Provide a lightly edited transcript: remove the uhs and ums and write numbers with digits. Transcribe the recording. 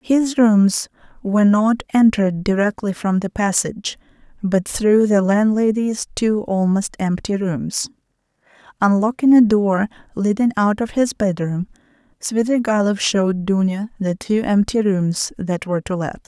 His rooms were not entered directly from the passage, but through the landlady's 2 almost empty rooms. Unlocking a door leading out of his bedroom, Svidrigailov showed Dunya the 2 empty rooms that were to let.